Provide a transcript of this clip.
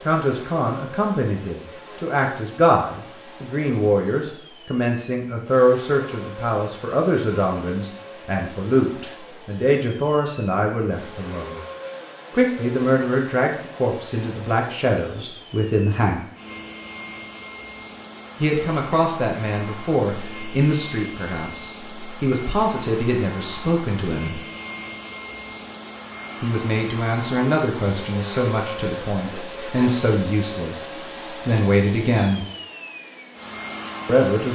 Countess Khan accompanied him to act as guide, the green warriors commencing a thorough search of the palace for other Zidongans and for loot, and Aegisthorus and I were left alone. Quickly the murderer dragged the corpse into the black shadows within the hangar. He had come across that man before, in the street perhaps. He was positive he had never spoken to him. He was made to answer another question so much to the point, and so useless, then waited again. Forever to